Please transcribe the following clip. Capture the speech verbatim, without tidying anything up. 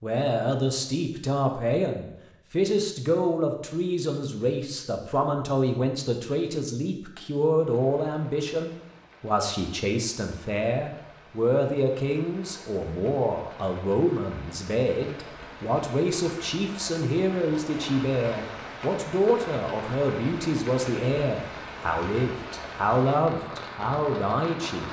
Where the steep Tarpeian, fittest goal Of treason's race, the promontory whence the traitor's leap Cured all ambition? Was she chaste and fair, Worthy a king's, or more a Roman's bed? What race of chiefs and heroes did she bear? What daughter of her beauties was the heir? How lived, how loved, how died she?